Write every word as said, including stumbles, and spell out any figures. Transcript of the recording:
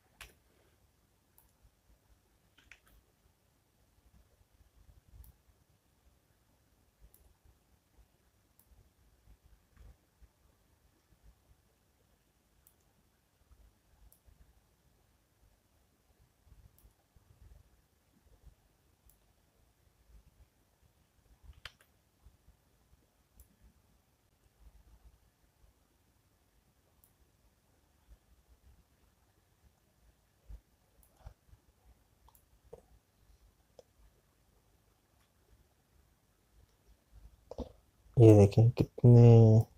ये देखें कितने